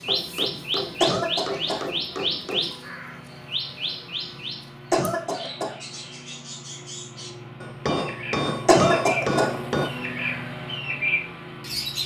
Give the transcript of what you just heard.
(no speech)